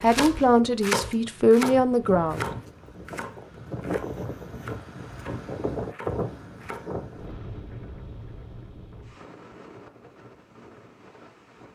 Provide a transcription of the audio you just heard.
having planted his feet firmly on the ground.